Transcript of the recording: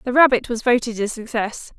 The Rabbit was voted a success.